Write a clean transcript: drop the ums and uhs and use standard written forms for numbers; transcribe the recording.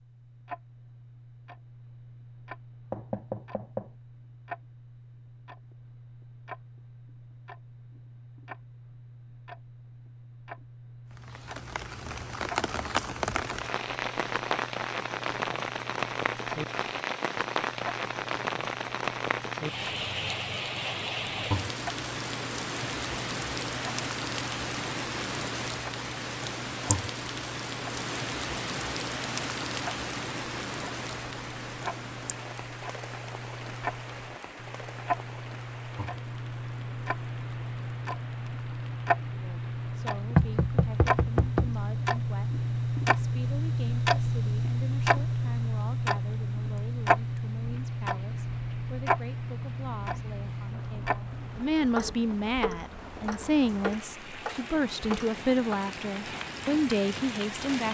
So, being protected from the mud and wet, they speedily gained the city, and in a short time were all gathered in the low room of Tourmaline's palace, where the great book of laws lay upon a table. "The man must be mad!" and saying this, he burst into a fit of laughter. One day he hastened back